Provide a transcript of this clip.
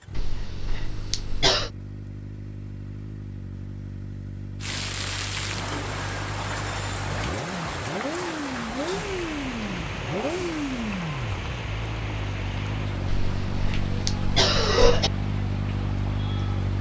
(no speech)